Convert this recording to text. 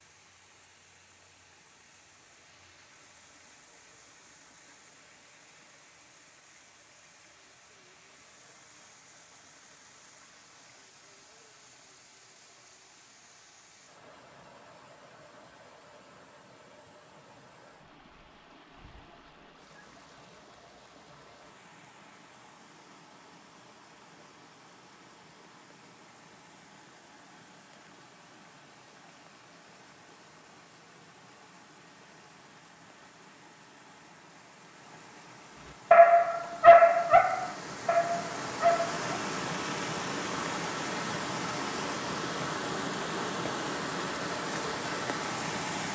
(no speech)